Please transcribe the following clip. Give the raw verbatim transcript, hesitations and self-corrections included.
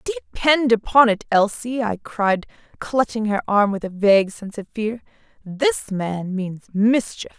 "Depend upon it, Elsie," I cried, clutching her arm with a vague sense of fear, "this man means mischief."